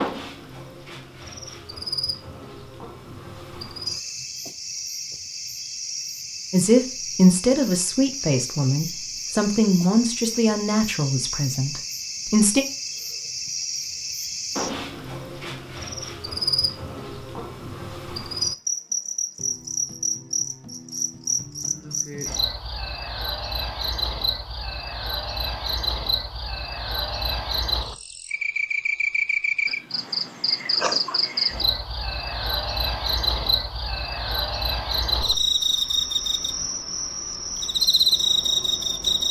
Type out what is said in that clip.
As if, instead of a sweet-faced woman, something monstrously unnatural was present.